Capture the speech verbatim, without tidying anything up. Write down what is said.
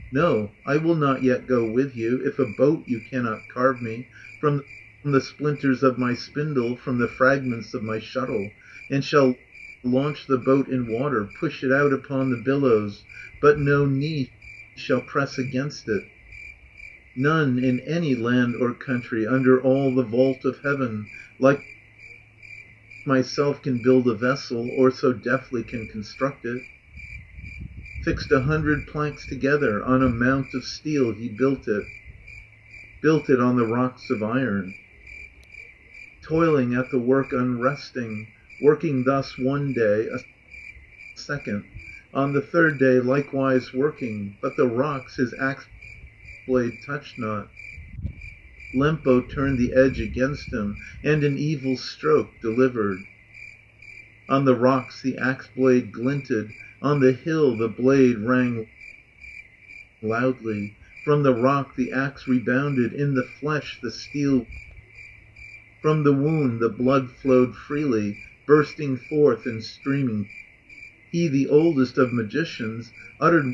No, I will not yet go with you, If a boat you cannot carve me, From the splinters of my spindle, From the fragments of my shuttle, And shall launch the boat in water, Push it out upon the billows, But no knee shall press against it. None in any land or country, Under all the vault of heaven, Like myself can build a vessel, Or so deftly can construct it. Fixed a hundred planks together, On a mount of steel he built it, Built it on the rocks of iron. Toiling at the work unresting, Working thus one day, a second, On the third day likewise working, But the rocks his axe blade touched not. Lempo turned the edge against him, And an evil stroke delivered. On the rocks the axe blade glinted, On the hill the blade rang loudly. From the rock the axe rebounded, In the flesh the steel. From the wound the blood flowed freely, Bursting forth and streaming. He, the oldest of magicians, Uttered